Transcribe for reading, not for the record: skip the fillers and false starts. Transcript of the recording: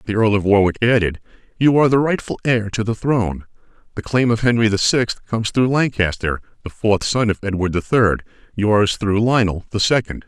The Earl of Warwick added, "You are the rightful heir to the throne. The claim of Henry VI comes through Lancaster, the 4th son of Edward III, yours through Lionel II.